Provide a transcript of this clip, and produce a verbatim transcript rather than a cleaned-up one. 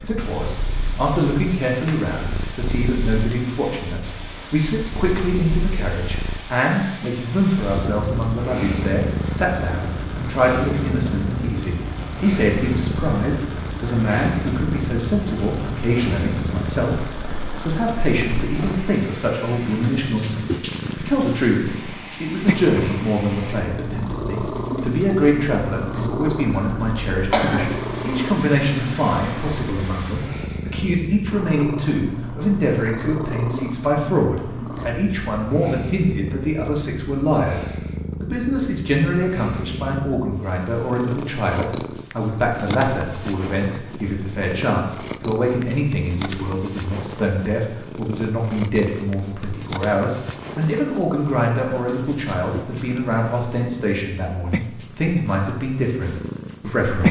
As it was, after looking carefully round to see that nobody was watching us, we slipped quickly into the carriage and, making room for ourselves among the luggage there, sat down and tried to look innocent and easy. He said he was surprised that a man who could be so sensible occasionally as myself could have patience to even think of such old womanish nonsense. To tell the truth, it was the journey more than the play that tempted me. To be a great traveller has always been one of my cherished ambitions. Each combination of five possible among them accused each remaining two of endeavouring to obtain seats by fraud, and each one more than hinted that the other six were liars. The business is generally accomplished by an organ grinder or a little child. I would back the latter, at all events, give it a fair chance, to awaken anything in this world that was not stone deaf, or that had not been dead for more than twenty-four hours. And if an organ grinder or a little child had been around Ostend Station that morning, things might have been different. Reference.